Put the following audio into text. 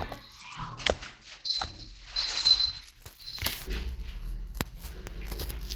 (no speech)